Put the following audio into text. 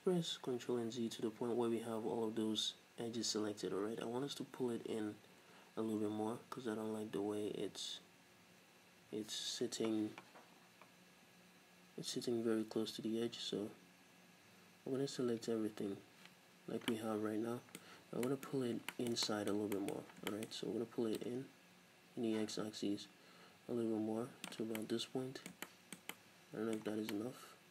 Press Ctrl and Z to the point where we have all of those edges selected. Alright, I want us to pull it in a little bit more because I don't like the way it's sitting very close to the edge. So I'm going to select everything like we have right now. I'm going to pull it inside a little bit more. Alright, so we're going to pull it in the x-axis a little bit more to about this point. I don't know if that is enough.